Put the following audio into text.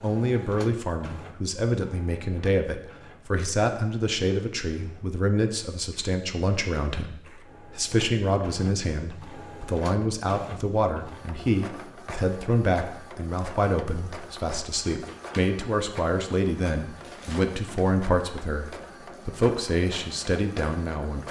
only a burly farmer who was evidently making a day of it, for he sat under the shade of a tree with remnants of a substantial lunch around him. His fishing rod was in his hand, but the line was out of the water, and he, with head thrown back and mouth wide open, was fast asleep. Maid to our squire's lady then, and went to foreign parts with her, but folks say she's steadied down now one